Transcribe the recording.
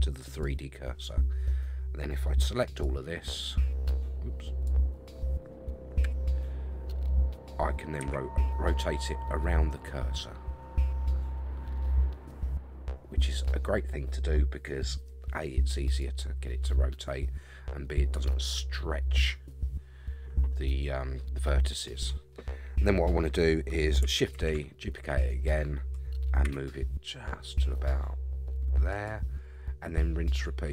to the 3D cursor. And then if I select all of this, oops, I can then rotate it around the cursor, which is a great thing to do because A, it's easier to get it to rotate, and B, it doesn't stretch the vertices. And then what I want to do is Shift D, duplicate it again, and move it just to about there, and then rinse, repeat.